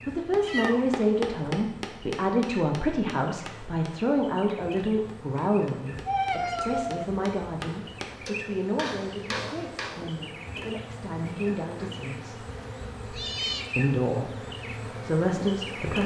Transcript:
For the first money we saved at home, we added to our pretty house by throwing out a little growlery, expressly for my garden, which we inaugurated with great splendor the next time he came down to see us. Indoor, Sylvester's